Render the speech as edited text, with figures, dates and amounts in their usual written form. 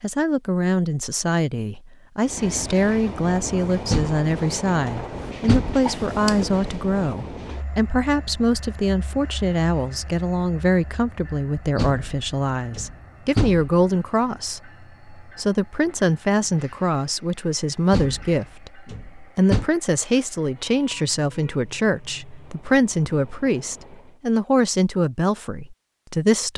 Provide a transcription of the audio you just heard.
As I look around in society, I see starry, glassy ellipses on every side, in the place where eyes ought to grow. And perhaps most of the unfortunate owls get along very comfortably with their artificial eyes. Give me your golden cross. So the prince unfastened the cross, which was his mother's gift. And the princess hastily changed herself into a church, the prince into a priest, and the horse into a belfry. To this